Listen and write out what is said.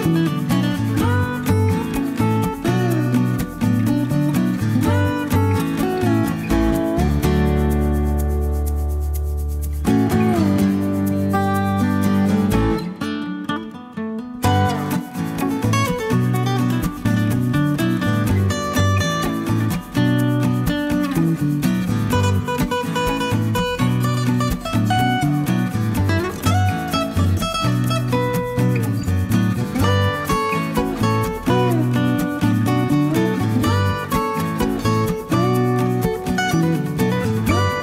(no speech)